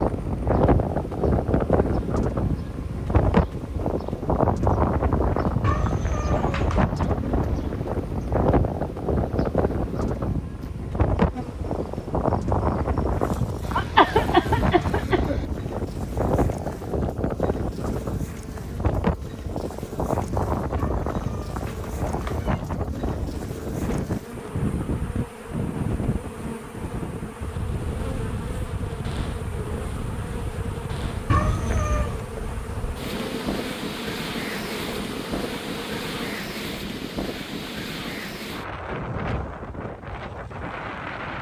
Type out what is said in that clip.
(no speech)